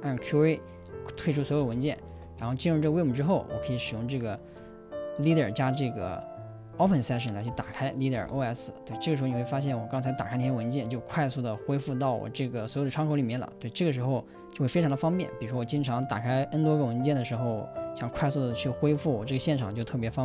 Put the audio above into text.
按 QA 退出所有文件，然后进入这个 Vim 之后，我可以使用这个 Leader 加这个 Open Session 来去打开 Leader OS。对，这个时候你会发现我刚才打开那些文件就快速的恢复到我这个所有的窗口里面了。对，这个时候就会非常的方便。比如说我经常打开 N 多个文件的时候，想快速的去恢复我这个现场就特别方便。